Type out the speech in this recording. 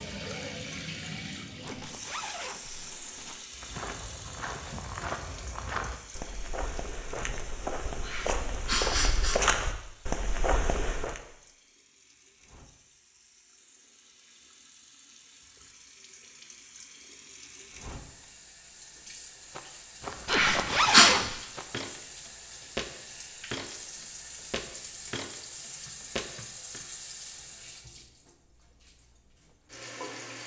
(no speech)